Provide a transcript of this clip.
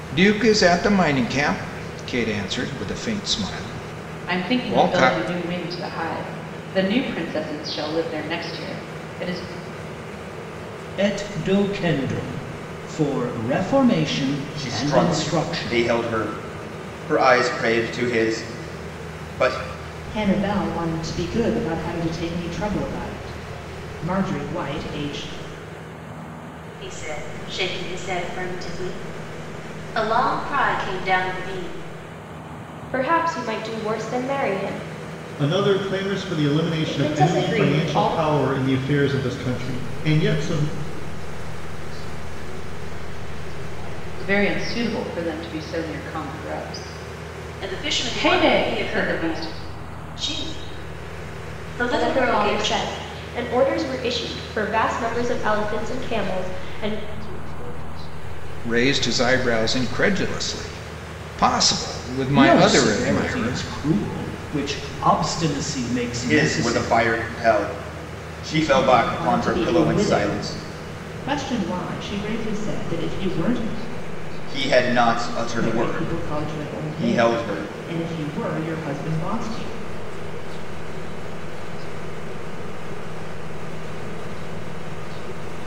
Duke is at the mining camp, Kate answered with a faint smile. I'm thinking of building a new wing to the hive. The new princesses shall live there next year. It is Et Docendum, for reformation and instruction. He held her. Her eyes craved to his. But Annabelle wanted to be good without having to take any trouble about it. Marjorie White, aged, he said, shaking his head affirmatively. A long cry came down the beam. Perhaps we might do worse than marry him. Another clamors for the elimination of any financial power in the affairs of this country, and yet some. It's very unsuitable for them to be so near common grubs. And the fisherman Heyday, said the beast. She. The little girl gave said, and orders were issued for vast numbers of elephants and camels, and raised his eyebrows incredulously. Possible, with my other admirers. Cruel, which obstinacy makes his were the fire compelled. She fell back upon her pillow in silence. Questioned why, she gravely said that if you weren't, he had not uttered a word. He held her. And if you were, your husband lost you.